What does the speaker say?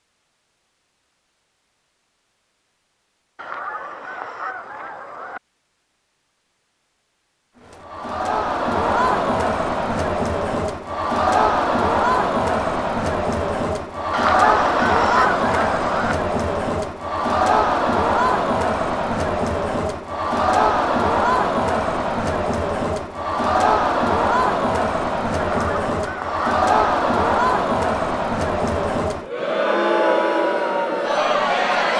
(no speech)